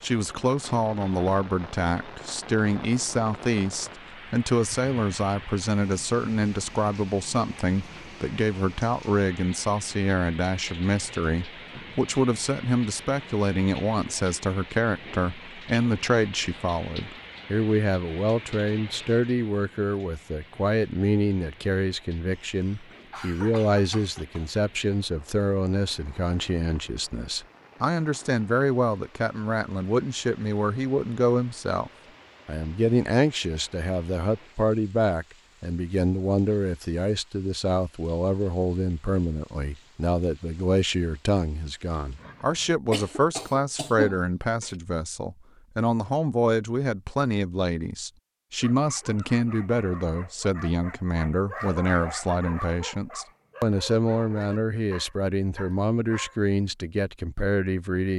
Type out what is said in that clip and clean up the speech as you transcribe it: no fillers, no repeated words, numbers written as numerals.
She was close-hauled on the larboard tack, steering east-southeast, and to a sailor's eye presented a certain indescribable something that gave her taut rig and saucier a dash of mystery, which would have set him to speculating at once as to her character and the trade she followed. Here we have a well-trained, sturdy worker with a quiet meaning that carries conviction. He realizes the conceptions of thoroughness and conscientiousness. I understand very well that Captain Rattlin wouldn't ship me where he wouldn't go himself. I am getting anxious to have the hut party back and begin to wonder if the ice to the south will ever hold in permanently, now that the glacier tongue has gone. Our ship was a first-class freighter and passage vessel, and on the home voyage we had plenty of ladies. She must and can do better, though, said the young commander, with an air of slight impatience. In a similar manner, he is spreading thermometer screens to get comparative readings